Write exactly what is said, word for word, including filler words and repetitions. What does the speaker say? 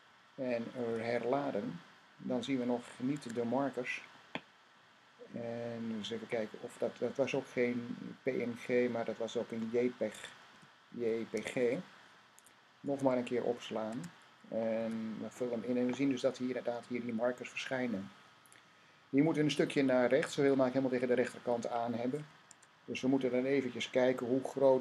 en herladen. Dan zien we nog niet de markers. En eens even kijken of dat, dat was ook geen P N G, maar dat was ook een JPEG. J P G. Nog maar een keer opslaan. En we vullen hem in en we zien dus dat hier inderdaad hier die markers verschijnen. Die moeten een stukje naar rechts, we willen hem helemaal tegen de rechterkant aan hebben. Dus we moeten dan eventjes kijken hoe groot